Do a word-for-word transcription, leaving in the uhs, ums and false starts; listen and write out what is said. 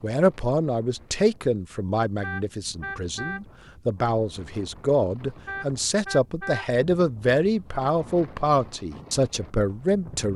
Whereupon I was taken from my magnificent prison, the bowels of his god, and set up at the head of a very powerful party. Such a peremptory